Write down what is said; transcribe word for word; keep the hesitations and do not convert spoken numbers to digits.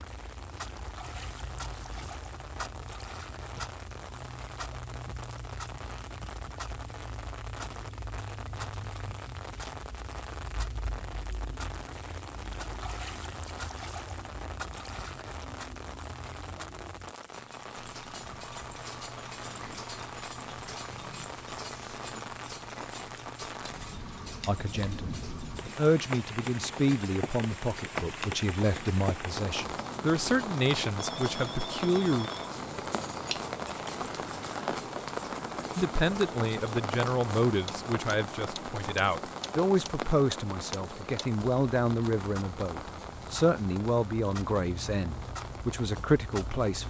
Like a gentleman, urged me to begin speedily upon the pocketbook which he had left in my possession. There are certain nations which have peculiar independently of the general motives which I have just pointed out. I always proposed to myself to get him well down the river in a boat, certainly well beyond Gravesend, which was a critical place